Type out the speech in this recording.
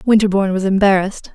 Winterbourne was embarrassed.